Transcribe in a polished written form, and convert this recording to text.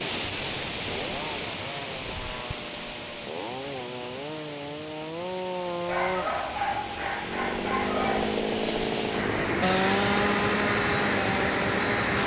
(no speech)